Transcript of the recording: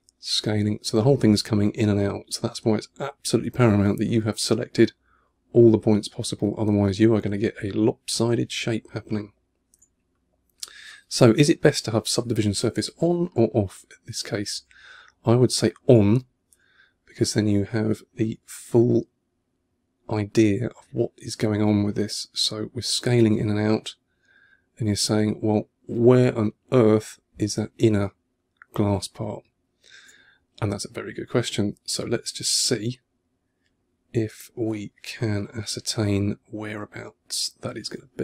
scaling. So the whole thing's coming in and out. So that's why it's absolutely paramount that you have selected all the points possible. Otherwise you are going to get a lopsided shape happening. So is it best to have subdivision surface on or off in this case? I would say on, because then you have the full idea of what is going on with this. So we're scaling in and out, and you're saying, well, where on earth is that inner glass part? And that's a very good question. So let's just see if we can ascertain whereabouts that is going to be.